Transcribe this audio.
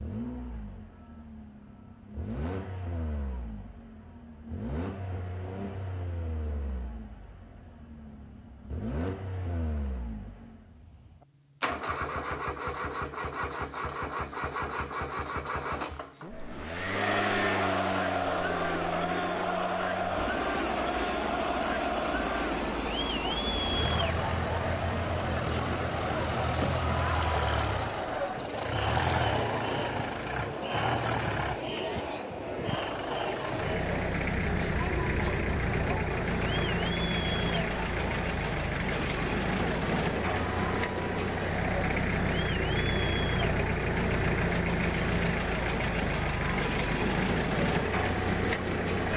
(no speech)